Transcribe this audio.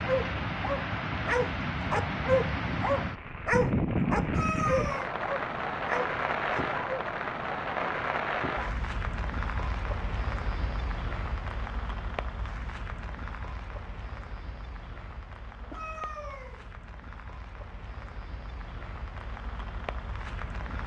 (no speech)